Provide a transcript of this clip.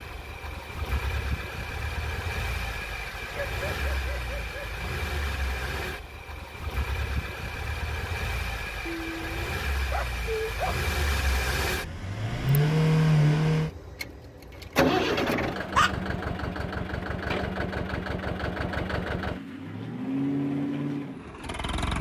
(no speech)